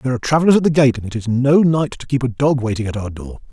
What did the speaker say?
There are travellers at the gate, and it is no night to keep a dog waiting at our door.